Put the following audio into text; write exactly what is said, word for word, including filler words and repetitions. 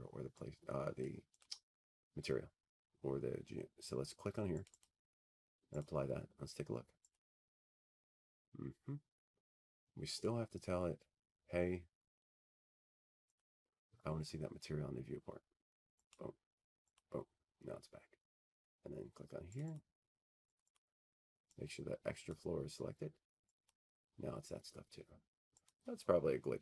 or the place, uh, the material or the, so let's click on here and apply that. Let's take a look. Mm-hmm. We still have to tell it, hey, I want to see that material on the viewport. Boom. Boom. Now it's back. And then click on here. Make sure that extra floor is selected. Now it's that stuff too. That's probably a glitch